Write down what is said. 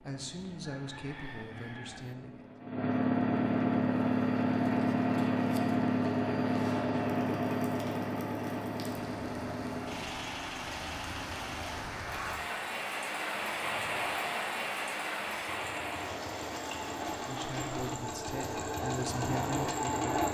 as soon as I was capable of understanding it. Which had hold of its tail, and was never